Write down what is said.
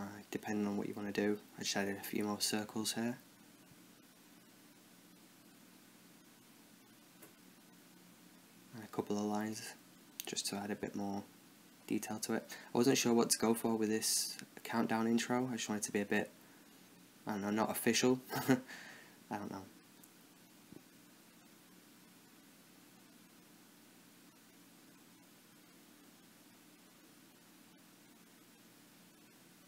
depending on what you want to do. I just added a few more circles here. And a couple of lines just to add a bit more detail to it. I wasn't sure what to go for with this countdown intro. I just wanted to be a bit, I don't know, not official. I don't know.